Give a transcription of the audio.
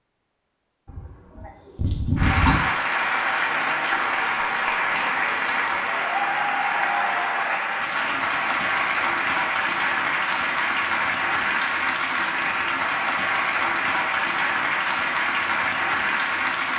(no speech)